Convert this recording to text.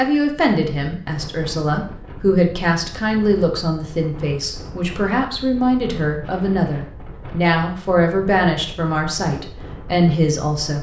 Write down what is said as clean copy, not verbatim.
"Have you offended him?" asked Ursula, who had cast kindly looks on the thin face, which perhaps reminded her of another, now for ever banished from our sight, and his also.